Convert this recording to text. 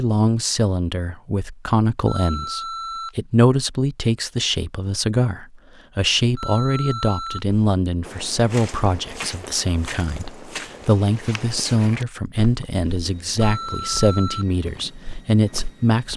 long cylinder with conical ends. It noticeably takes the shape of a cigar, a shape already adopted in London for several projects of the same kind. The length of this cylinder from end to end is exactly 70 meters, and its maximum